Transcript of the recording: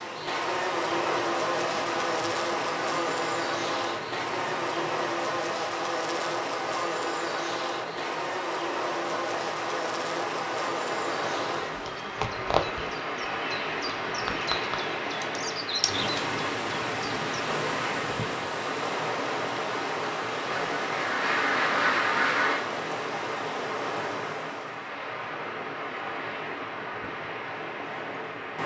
(no speech)